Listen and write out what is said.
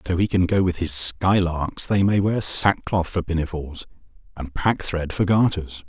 Though he can go with his skylarks, they may wear sackcloth for pinafores, and packthread for garters.